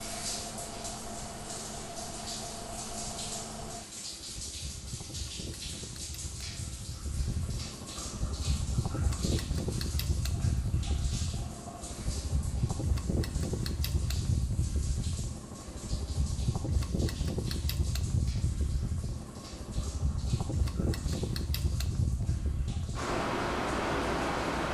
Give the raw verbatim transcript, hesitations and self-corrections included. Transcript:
(no speech)